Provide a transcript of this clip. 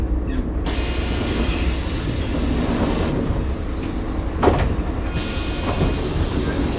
(no speech)